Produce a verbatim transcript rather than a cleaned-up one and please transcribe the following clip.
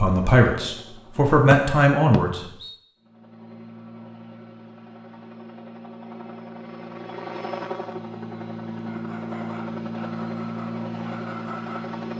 on the pirates, for from that time onwards